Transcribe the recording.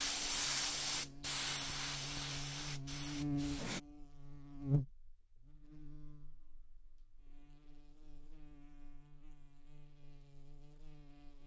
(no speech)